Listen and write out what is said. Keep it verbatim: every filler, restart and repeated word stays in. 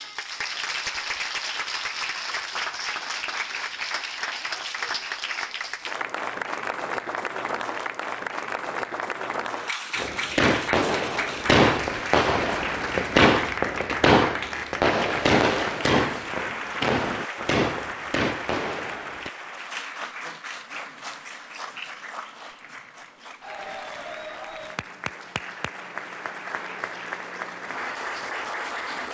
(no speech)